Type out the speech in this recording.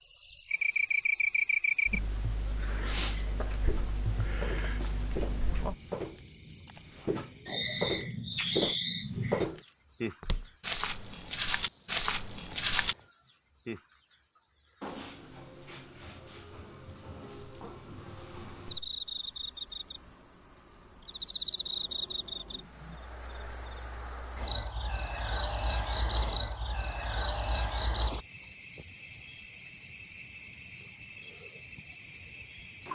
(no speech)